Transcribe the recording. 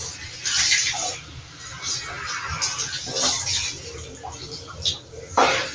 (no speech)